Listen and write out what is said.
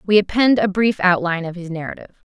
We append a brief outline of his narrative.